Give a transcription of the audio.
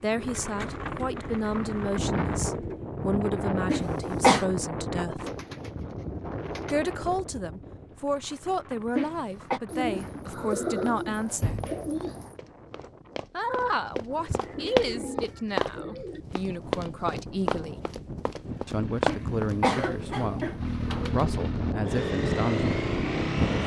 There he sat, quite benumbed and motionless. One would have imagined he was frozen to death. Gerda called to them, for she thought they were alive, but they, of course, did not answer. Ah, what is it now? The unicorn cried eagerly. On which the glittering figure smiled, rustled, as if in astonishment, but the